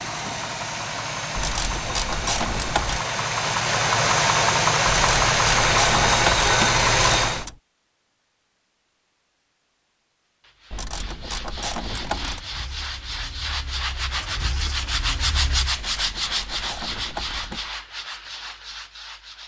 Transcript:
(no speech)